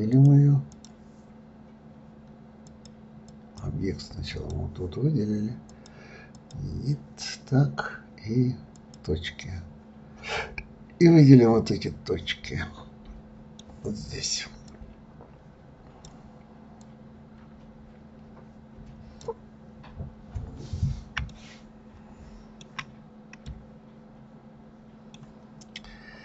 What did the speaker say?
Выделим объект сначала вот тут выделили. И так, и точки. И выделим вот эти точки. Вот здесь.